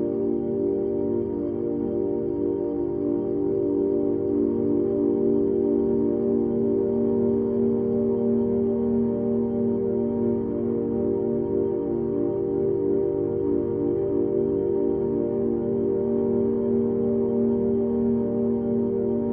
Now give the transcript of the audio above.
(no speech)